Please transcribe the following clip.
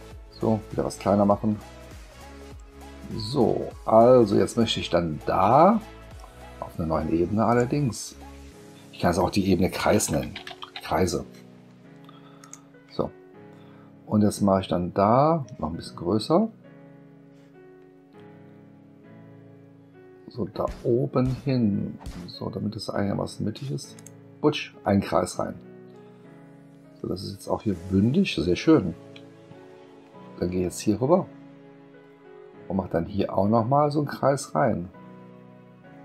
So, wieder was kleiner machen. So, also jetzt möchte ich dann da, auf einer neuen Ebene allerdings, ich kann es auch die Ebene Kreis nennen, Kreise. So, und jetzt mache ich dann da noch ein bisschen größer. So, da oben hin, so, damit es einigermaßen mittig ist. Butsch, ein Kreis rein. So, das ist jetzt auch hier bündig, sehr schön. Dann gehe ich jetzt hier rüber und mache dann hier auch nochmal so einen Kreis rein.